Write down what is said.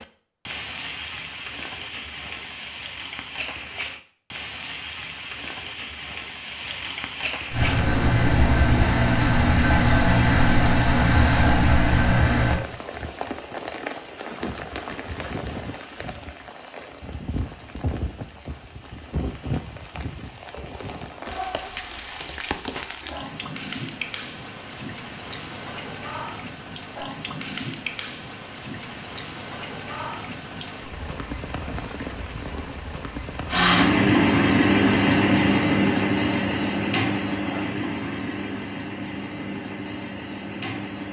(no speech)